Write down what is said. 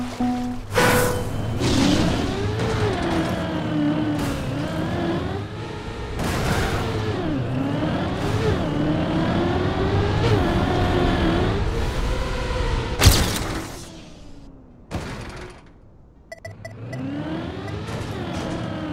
(no speech)